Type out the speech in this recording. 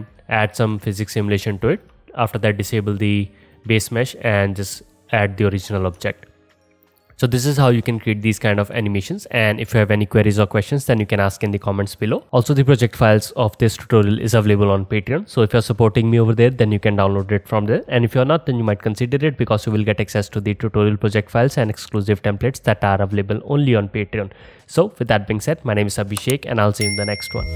add some physics simulation to it. After that, disable the base mesh and just add the original object. So this is how you can create these kind of animations, and if you have any queries or questions, then you can ask in the comments below. Also, the project files of this tutorial is available on Patreon. So if you're supporting me over there, then you can download it from there. And if you're not, then you might consider it, because you will get access to the tutorial project files and exclusive templates that are available only on Patreon. So with that being said, my name is Abhishek, and I'll see you in the next one.